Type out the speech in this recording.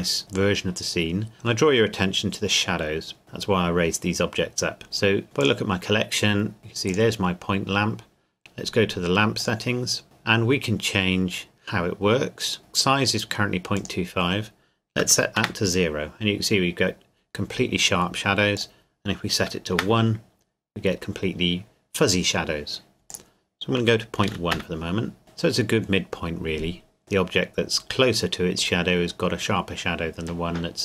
this version of the scene, and I draw your attention to the shadows. That's why I raised these objects up. So if I look at my collection, you can see there's my point lamp. Let's go to the lamp settings and we can change how it works. Size is currently 0.25. Let's set that to 0 and you can see we've got completely sharp shadows, and if we set it to 1 we get completely fuzzy shadows. So I'm going to go to 0.1 for the moment. So it's a good midpoint really. The object that's closer to its shadow has got a sharper shadow than the one that's